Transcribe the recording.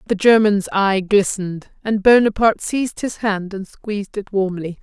The German's eye glistened, and Bonaparte seized his hand and squeezed it warmly.